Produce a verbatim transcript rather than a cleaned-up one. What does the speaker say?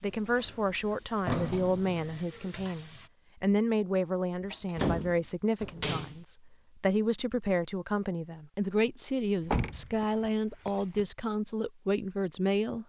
They conversed for a short time with the old man and his companion, and then made Waverley understand by very significant signs that he was to prepare to accompany them. "And the great city of Skyland all disconsolate, waiting for its mail?"